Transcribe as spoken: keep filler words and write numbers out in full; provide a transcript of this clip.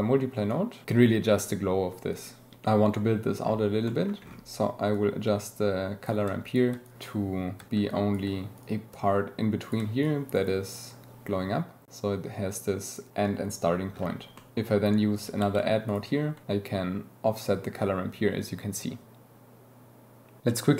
multiply node. You can really adjust the glow of this. I want to build this out a little bit, so I will adjust the color ramp here to be only a part in between here that is glowing up. So it has this end and starting point. If I then use another add node here, I can offset the color ramp here, as you can see. Let's quickly